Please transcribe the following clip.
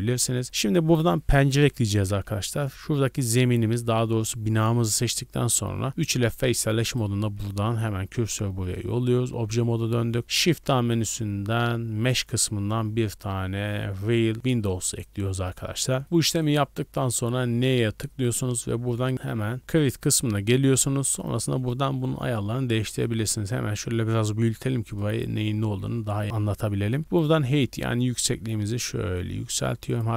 bilirsiniz. Şimdi buradan pencere ekleyeceğiz arkadaşlar. Şuradaki zeminimiz, daha doğrusu binamızı seçtikten sonra 3 ile Facial modunda buradan hemen kürsörü buraya yolluyoruz. Obje moda döndük. Shift A menüsünden Mesh kısmından bir tane Real Windows ekliyoruz arkadaşlar. Bu işlemi yaptıktan sonra N'ye tıklıyorsunuz ve buradan hemen Create kısmına geliyorsunuz. Sonrasında buradan bunun ayarlarını değiştirebilirsiniz. Hemen şöyle biraz büyütelim ki buraya neyin ne olduğunu daha iyi anlatabilelim. Buradan height yani yüksekliğimizi şöyle yükseltiyorum.